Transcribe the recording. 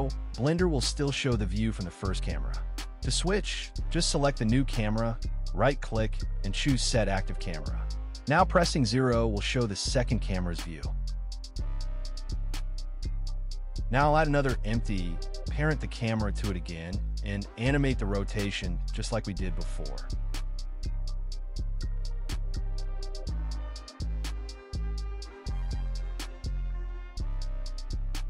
Blender will still show the view from the first camera. To switch, just select the new camera, right-click, and choose Set Active Camera. Now pressing 0 will show the second camera's view. Now I'll add another empty, parent the camera to it again, and animate the rotation just like we did before.